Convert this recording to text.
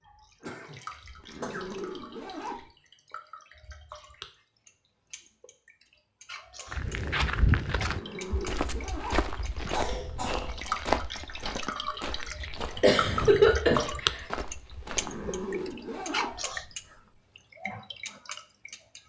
(no speech)